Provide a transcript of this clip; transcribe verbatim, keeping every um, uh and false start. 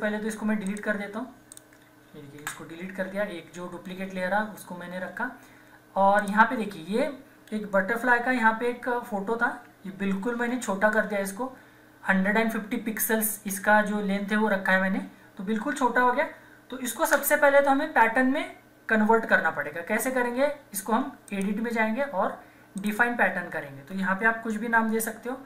पहले तो इसको मैं डिलीट कर देता हूँ। ये देखिए इसको डिलीट कर दिया, एक जो डुप्लीकेट लेयर है उसको मैंने रखा। और यहाँ पे देखिए ये एक बटरफ्लाई का यहाँ पे एक फ़ोटो था, ये बिल्कुल मैंने छोटा कर दिया इसको। वन फिफ्टी पिक्सल्स इसका जो लेंथ है वो रखा है मैंने, तो बिल्कुल छोटा हो गया। तो इसको सबसे पहले तो हमें पैटर्न में कन्वर्ट करना पड़ेगा। कैसे करेंगे, इसको हम एडिट में जाएंगे और डिफाइन पैटर्न करेंगे। तो यहाँ पे आप कुछ भी नाम दे सकते हो,